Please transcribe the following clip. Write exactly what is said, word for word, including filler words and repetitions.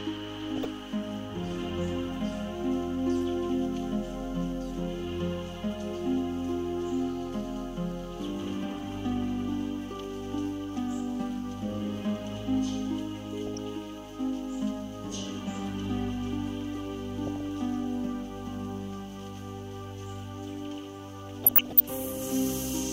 (no speech)